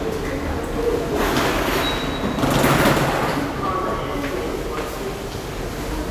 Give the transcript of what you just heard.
(no speech)